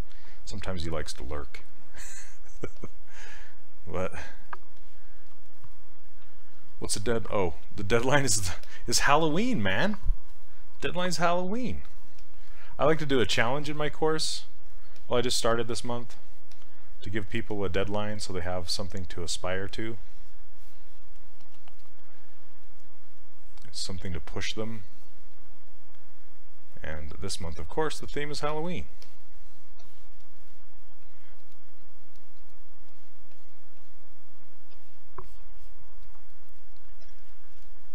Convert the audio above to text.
Sometimes he likes to lurk. What? What's the oh, the deadline is Halloween, man. Deadline's Halloween. I like to do a challenge in my course. Well, I just started this month to give people a deadline so they have something to aspire to. Something to push them. And this month, of course, the theme is Halloween.